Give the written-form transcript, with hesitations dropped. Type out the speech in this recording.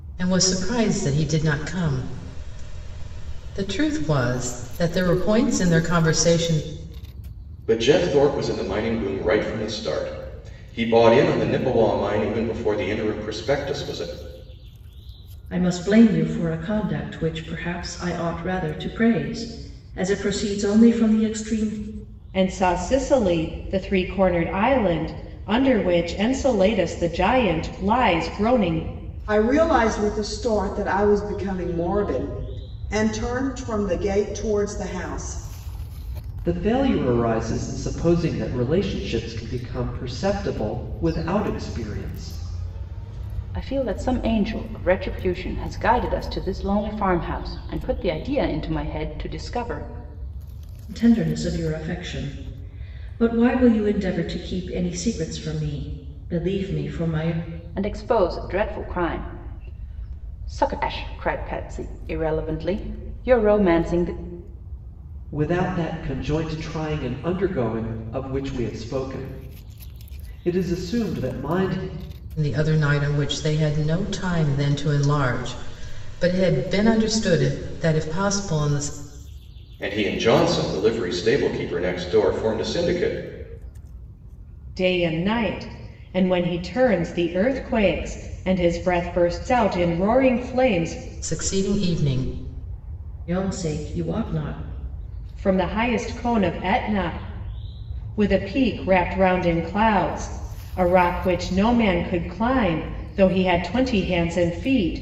and was surprised that he did not come. The truth was that there were points in their conversation. But Jeff Thorpe was in the mining boom right from the start. He bought in on the Nippewa mine even before the interim prospectus was it. I must blame you for a conduct which perhaps I ought rather to praise, as it proceeds only from the extreme. And saw Sicily, the three-cornered island, under which Enceladus the giant lies groaning. I realized with the start that I was becoming morbid, and turned from the gate towards the house. The failure arises in supposing that relationships can become perceptible without experience. I feel that some angel of retribution has guided us to this lonely farmhouse and put the idea into my head to discover the tenderness of your affection. But why will you endeavor to keep any secrets from me? Believe me for my... and expose a dreadful crime. Succotash, cried Patsy irrelevantly. You're romancing the... Without that conjoint trying and undergoing of which we have spoken, it is assumed that mind... The other night on which they had no time then to enlarge, but it had been understood that if possible on the... And he and Johnson, the livery stable keeper next door, formed a syndicate. Day and night, and when he turns the earth quakes, and his breath bursts out in roaring flames. Succeeding evening. For your own sake, you ought not. From the highest cone of Etna, with a peak wrapped round in clouds, a rock which no man could climb, though he had 20 hands and feet.